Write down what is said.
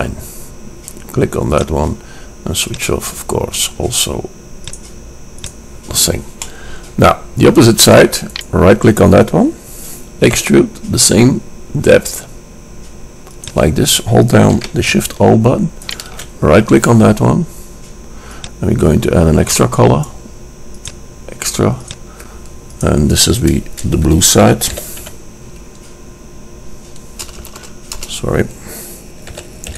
Click on that one and switch off, of course, also the same. Now the opposite side, right click on that one, extrude the same depth like this, hold down the Shift Alt button, right click on that one, and we're going to add an extra color, extra, and this is the blue side. Sorry.